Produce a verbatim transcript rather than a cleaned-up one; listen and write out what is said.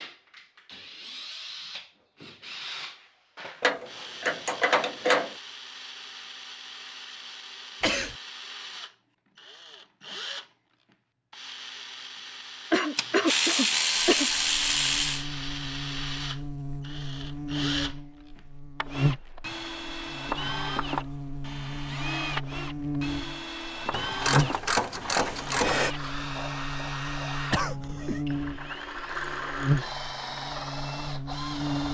(no speech)